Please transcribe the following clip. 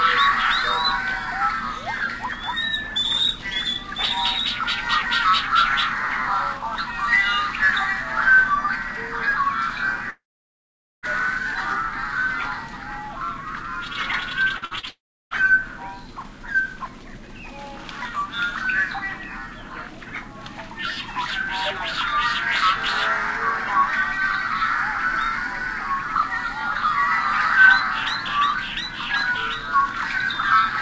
(no speech)